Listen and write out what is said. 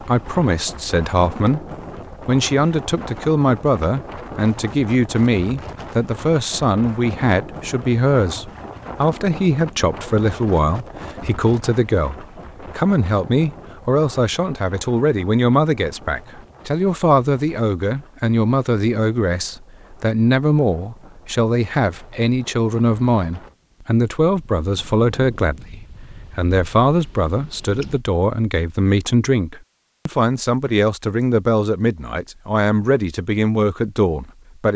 "I promised," said Halfman, "when she undertook to kill my brother and to give you to me, that the first son we had should be hers." After he had chopped for a little while, he called to the girl, "Come and help me, or else I shan't have it all ready when your mother gets back. Tell your father the ogre and your mother the ogress that nevermore shall they have any children of mine." And the 12 brothers followed her gladly, and their father's brother stood at the door and gave them meat and drink. "Find somebody else to ring the bells at midnight. I am ready to begin work at dawn."